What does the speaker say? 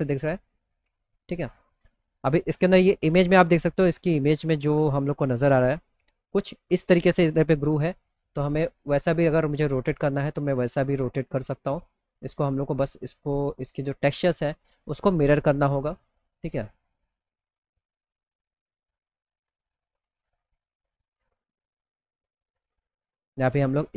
से देख रहा है, ठीक है। अभी इसके अंदर ये इमेज में आप देख सकते हो, इसकी इमेज में जो हम लोग को नज़र आ रहा है कुछ इस तरीके से इधर पे ग्रू है, तो हमें वैसा भी अगर मुझे रोटेट करना है तो मैं वैसा भी रोटेट कर सकता हूँ। इसको हम लोग को बस इसकी जो टेक्सचर्स है उसको मिरर करना होगा, ठीक है। यहाँ पे हम लोग